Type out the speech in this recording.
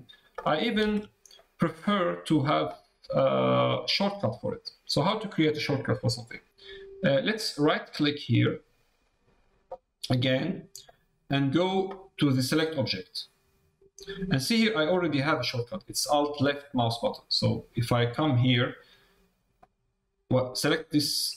I even prefer to have a shortcut for it. So how to create a shortcut for something? Let's right click here again and go to the select object. And see here, I already have a shortcut. It's Alt left mouse button. So if I come here, select this